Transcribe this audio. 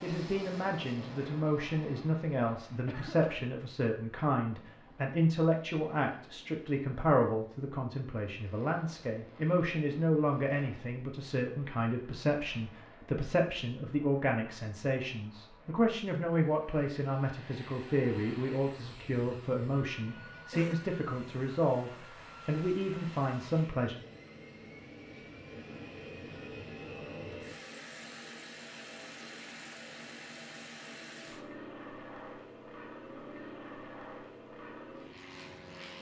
It has been imagined that emotion is nothing else than a perception of a certain kind, an intellectual act strictly comparable to the contemplation of a landscape. Emotion is no longer anything but a certain kind of perception, the perception of the organic sensations. The question of knowing what place in our metaphysical theory we ought to secure for emotion seems difficult to resolve, and we even find some pleasure